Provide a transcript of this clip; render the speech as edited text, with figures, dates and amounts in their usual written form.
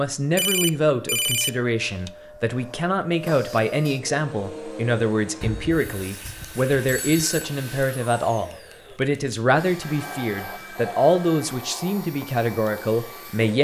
must never leave out of consideration that we cannot make out by any example, in other words empirically, whether there is such an imperative at all, but it is rather to be feared that all those which seem to be categorical may yet